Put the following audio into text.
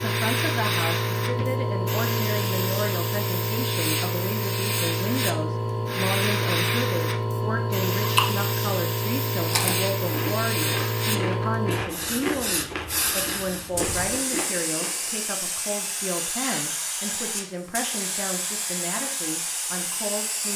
The front of the house exhibited an ordinary manorial presentation of laser-beaten windows, modern and hooded, worked in rich snuff-colored freestone and local quarry, feeding upon me continually. But to unfold writing materials, take up a cold steel pen, and put these impressions down systematically on cold,